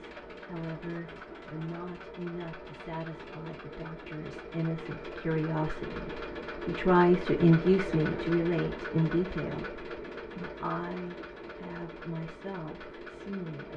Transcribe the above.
however, are not enough to satisfy the doctor's innocent curiosity. He tries to induce me to relate in detail. I have myself seen